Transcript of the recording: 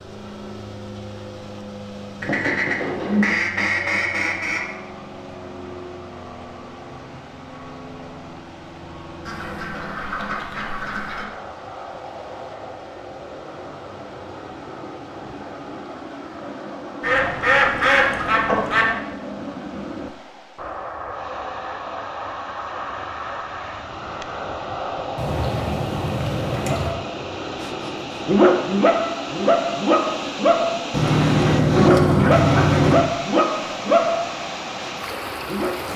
(no speech)